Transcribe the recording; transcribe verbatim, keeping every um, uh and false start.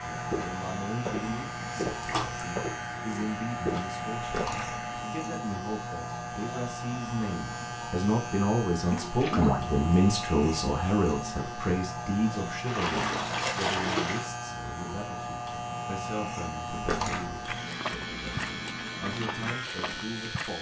Minor injuries is indeed a misfortune. It gives me hope that Degrasse's name has not been always unspoken when minstrels or heralds have praised deeds of chivalry, whether in the lists or the battlefield. Myself and the battalion. Until times that prove it false.